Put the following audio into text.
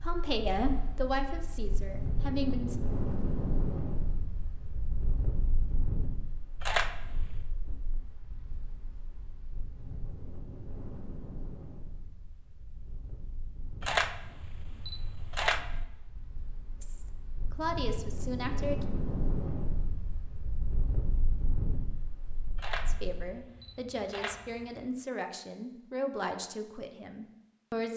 Pompeia, the wife of Caesar, having been Claudius was soon after accused in his favor. The judges, fearing an insurrection, were obliged to acquit him.